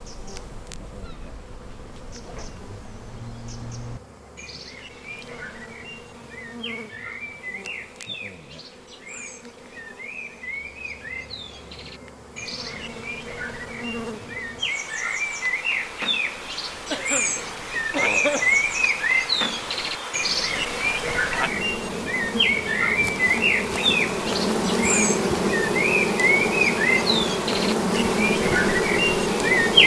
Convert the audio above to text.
(no speech)